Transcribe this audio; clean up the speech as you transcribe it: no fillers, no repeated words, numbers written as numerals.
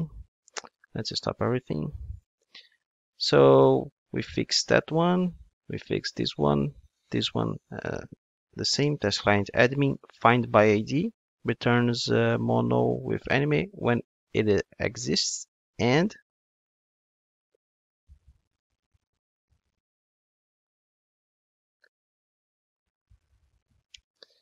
Let's stop everything. So we fixed that one. We fixed this one. This one, the same. Test client admin find by ID returns mono with anime when it exists, and